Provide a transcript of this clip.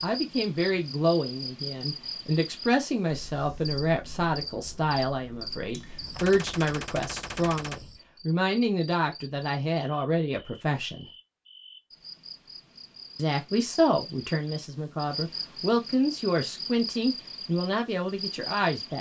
I became very glowing again, and expressing myself in a rhapsodical style, I am afraid, urged my request strongly, reminding the doctor that I had already a profession. "Exactly so," returned Mrs. Micawber. "Wilkins, you are squinting, and will not be able to get your eyes back.